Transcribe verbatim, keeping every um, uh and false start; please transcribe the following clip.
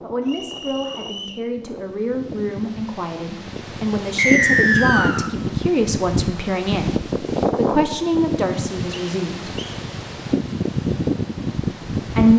But when Miss Brill had been carried to a rear room and quieted, and when the shades had been drawn to keep the curious ones from peering in, the questioning of Darcy was resumed. And